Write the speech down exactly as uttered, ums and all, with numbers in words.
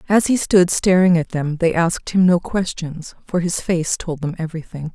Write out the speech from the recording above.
As he stood staring at them, they asked him no questions, for his face told them everything.